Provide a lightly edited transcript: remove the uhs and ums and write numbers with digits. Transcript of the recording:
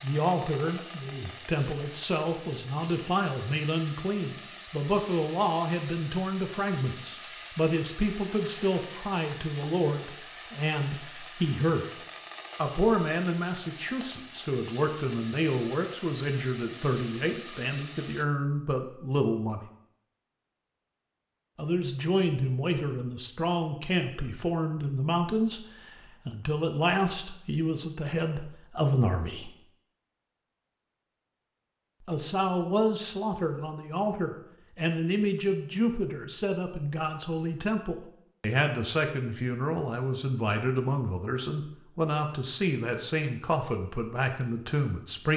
The altar, the temple itself, was now defiled, made unclean. The book of the law had been torn to fragments, but his people could still cry to the Lord, and he heard. A poor man in Massachusetts who had worked in the nail works was injured at 38, and he could earn but little money. Others joined him later in the strong camp he formed in the mountains, until at last he was at the head of an army. A sow was slaughtered on the altar, and an image of Jupiter set up in God's holy temple. They had the second funeral. I was invited, among others, and went out to see that same coffin put back in the tomb at Spring.